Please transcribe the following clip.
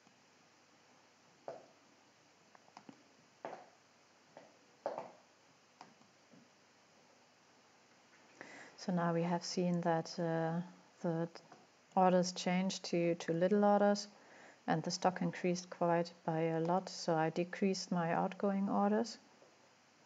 So now we have seen that the orders changed to little orders, and the stock increased quite by a lot, so I decreased my outgoing orders.